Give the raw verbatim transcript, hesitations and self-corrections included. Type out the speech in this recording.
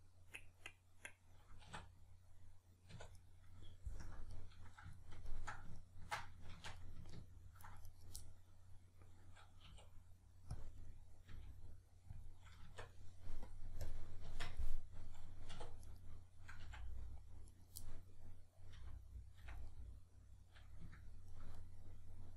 (no speech)